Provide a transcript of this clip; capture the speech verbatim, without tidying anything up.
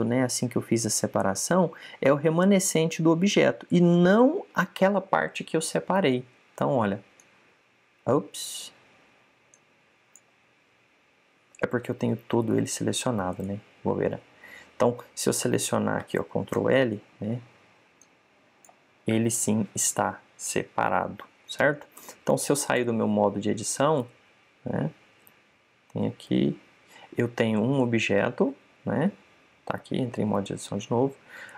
né, assim que eu fiz a separação, é o remanescente do objeto e não aquela parte que eu separei. Então, olha, ops, é porque eu tenho todo ele selecionado, né, vou ver. Então, se eu selecionar aqui, ó, control L, né, ele sim está separado, certo? Então, se eu sair do meu modo de edição, né, tem aqui, eu tenho um objeto, né, tá aqui, entrei em modo de edição de novo.